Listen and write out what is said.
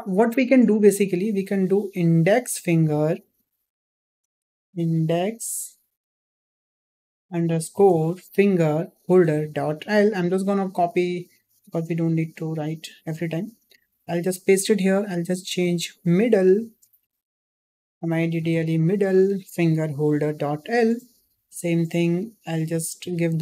what we can do basically, we can do index finger underscore finger holder dot. I'm just gonna copy because we don't need to write every time. I'll just paste it here. I'll just change middle, middle finger holder dot L. Same thing, I'll just give